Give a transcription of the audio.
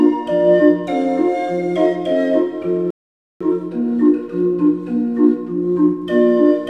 (no speech)